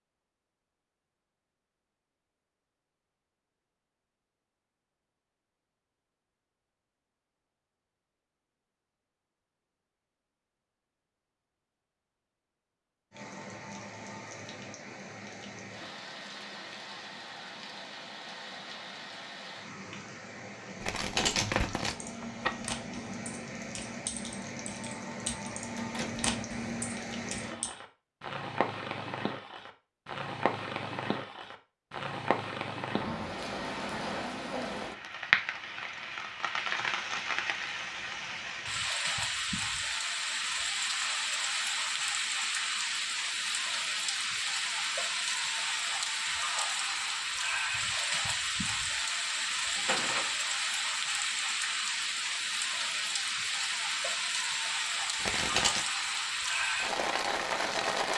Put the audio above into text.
(no speech)